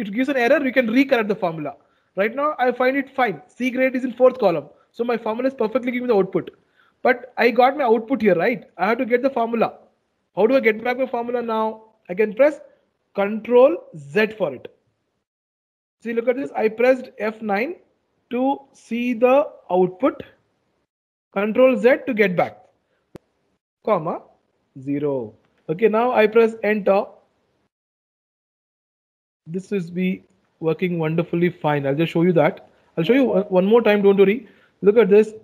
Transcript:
it gives an error, you can recorrect the formula. Right now, I find it fine. C grade is in 4th column. So my formula is perfectly giving the output. But I got my output here, right? I have to get the formula. How do I get back my formula now? I can press Ctrl Z for it. See, look at this. I pressed F9 to see the output. Ctrl Z to get back. Comma 0. Okay, now I press enter. This is be working wonderfully fine. I'll just show you that. I'll show you one more time. Don't worry. Look at this.